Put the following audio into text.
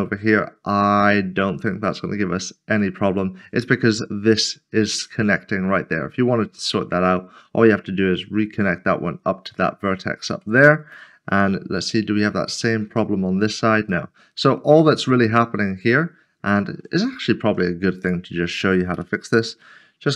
over here, I don't think that's going to give us any problem. It's because this is connecting right there. If you wanted to sort that out, all you have to do is reconnect that one up to that vertex up there. And let's see, do we have that same problem on this side? No. So all that's really happening here, and it's actually probably a good thing to just show you how to fix this.